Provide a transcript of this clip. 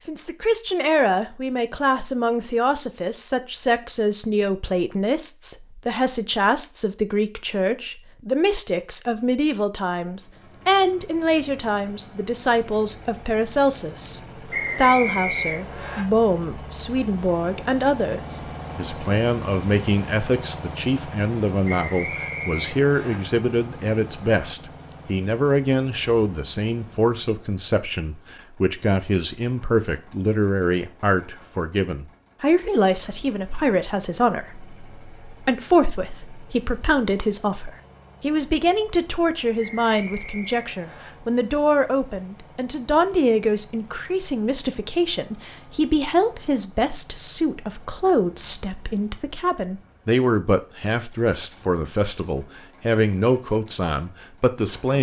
Since the Christian era, we may class among Theosophists such sects as Neoplatonists, the Hesychasts of the Greek Church, the mystics of medieval times, and, in later times, the disciples of Paracelsus, Thalhauser, Bohm, Swedenborg, and others. His plan of making ethics the chief end of a novel was here exhibited at its best. He never again showed the same force of conception which got his imperfect literary art forgiven. I realize that even a pirate has his honor. And forthwith he propounded his offer. He was beginning to torture his mind with conjecture when the door opened, and to Don Diego's increasing mystification, he beheld his best suit of clothes step into the cabin. They were but half dressed for the festival, having no coats on, but displaying